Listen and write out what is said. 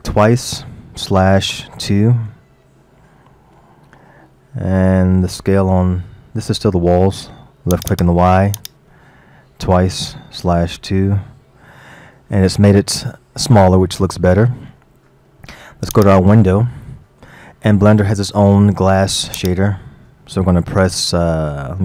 twice, /2, and the scale on this is still the walls. Left click on the Y, twice, /2, and it's made it smaller, which looks better. Let's go to our window, and Blender has its own glass shader, so we're going to press